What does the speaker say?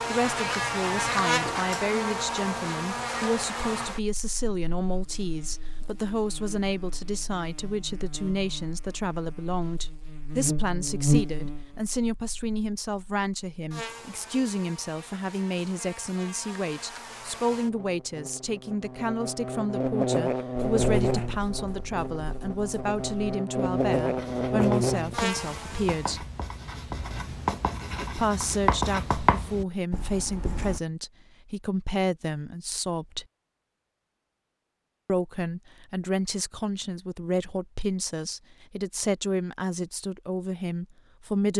The rest of the floor was hired by a very rich gentleman who was supposed to be a Sicilian or Maltese, but the host was unable to decide to which of the two nations the traveler belonged. This plan succeeded, and Signor Pastrini himself ran to him, excusing himself for having made His Excellency wait, scolding the waiters, taking the candlestick from the porter, who was ready to pounce on the traveler and was about to lead him to Albert, when Morcerf himself appeared. The past surged up before him, facing the present. He compared them and sobbed. Broken, and rent his conscience with red-hot pincers. It had said to him as it stood over him, "Formidable